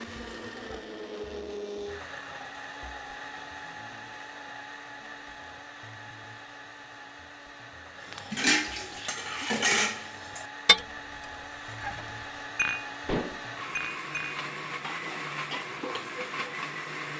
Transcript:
(no speech)